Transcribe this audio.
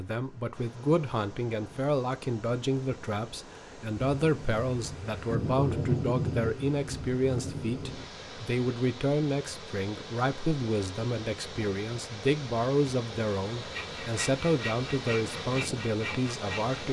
them, but with good hunting and fair luck in dodging the traps and other perils that were bound to dog their inexperienced feet, they would return next spring, ripe with wisdom and experience, dig burrows of their own, and settle down to the responsibilities of Arctic